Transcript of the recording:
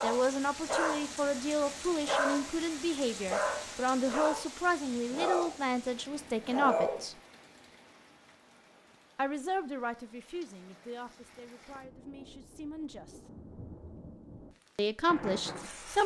There was an opportunity for a deal of foolish and imprudent behavior, but on the whole surprisingly little advantage was taken of it. I reserve the right of refusing if the office they required of me should seem unjust. They accomplished, some